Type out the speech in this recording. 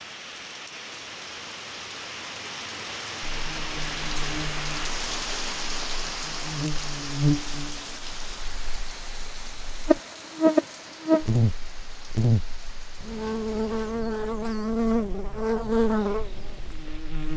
(no speech)